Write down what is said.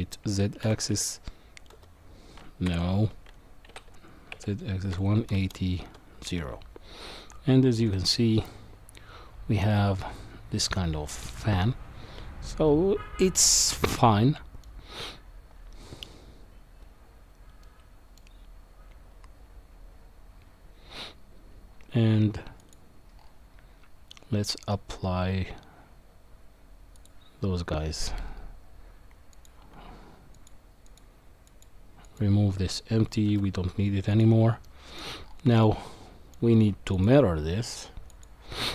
Z-axis, no, Z-axis 180, 0. And as you can see, we have this kind of fan, so it's fine. And let's apply those guys. Remove this empty, we don't need it anymore. Now we need to mirror this